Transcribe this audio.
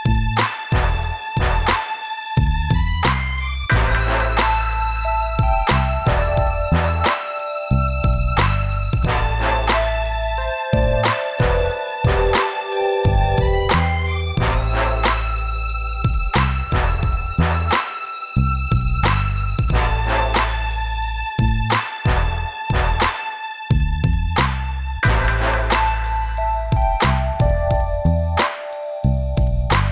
(no speech)